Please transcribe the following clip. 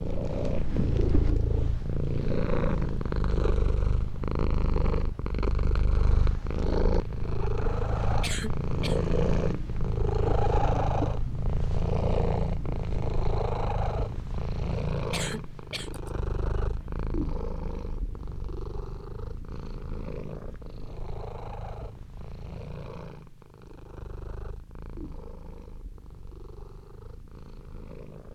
(no speech)